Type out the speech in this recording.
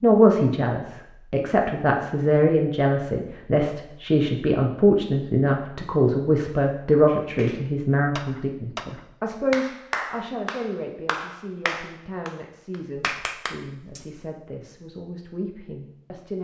Nor was he jealous, except of that Caesarean jealousy lest she should be unfortunate enough to cause a whisper derogatory to his marital dignity. "I suppose I shall at any rate be able to see you up in town next season." He, as he said this, was almost weeping.